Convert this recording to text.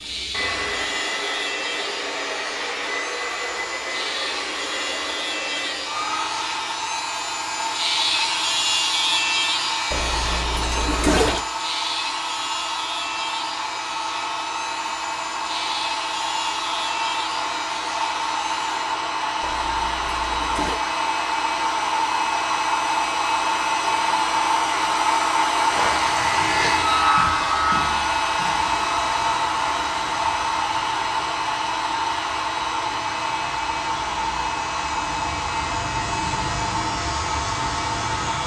(no speech)